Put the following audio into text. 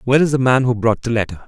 Where is the man who brought the letter?